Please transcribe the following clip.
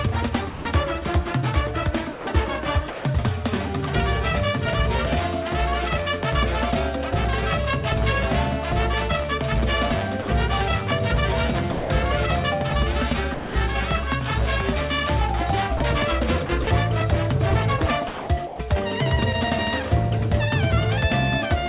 (no speech)